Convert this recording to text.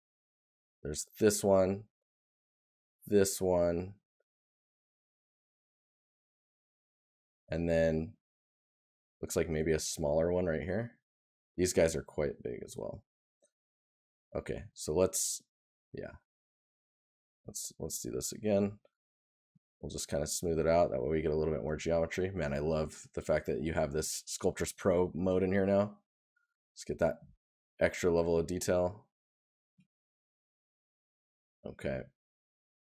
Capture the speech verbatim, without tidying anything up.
There's this one, this one, and then looks like maybe a smaller one right here. These guys are quite big as well. Okay, so let's, yeah, let's let's do this again. We'll just kind of smooth it out. That way we get a little bit more geometry. Man, I love the fact that you have this Sculptris Pro mode in here now. Let's get that extra level of detail. Okay,